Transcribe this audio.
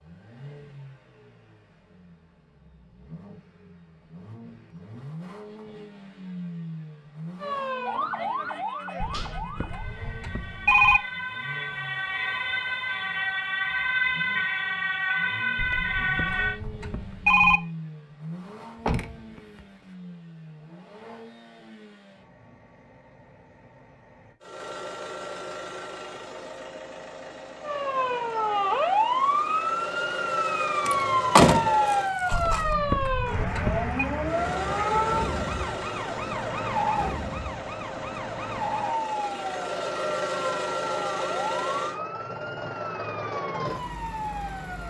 (no speech)